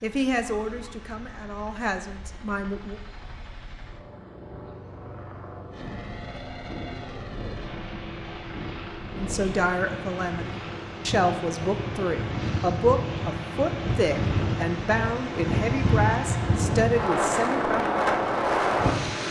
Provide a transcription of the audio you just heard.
If he has orders to come at all hazards, in so dire a calamity. Shelf was Book 3, a book a foot thick and bound in heavy brass, studded with semi-precious